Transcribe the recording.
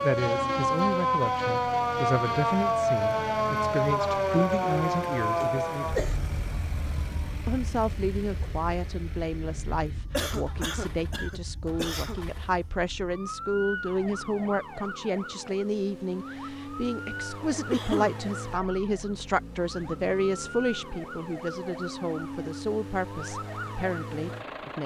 That is, his only recollection was of a definite scene experienced through the eyes and ears of his agent. Himself leading a quiet and blameless life, walking sedately to school, working at high pressure in school, doing his homework conscientiously in the evening, being exquisitely polite to his family, his instructors, and the various foolish people who visited his home for the sole purpose, apparently,